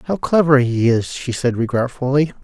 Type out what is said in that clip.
"How clever he is," she said regretfully.